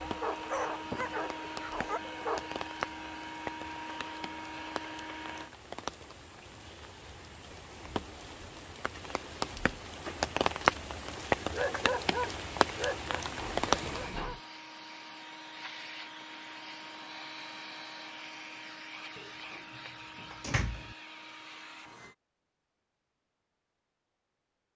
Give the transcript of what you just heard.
(no speech)